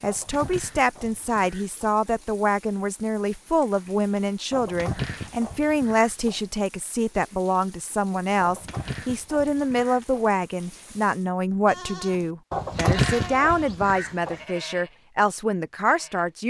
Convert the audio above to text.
As Toby stepped inside, he saw that the wagon was nearly full of women and children, and fearing lest he should take a seat that belonged to someone else, he stood in the middle of the wagon, not knowing what to do. "Better sit down," advised Mother Fisher, "else when the car starts,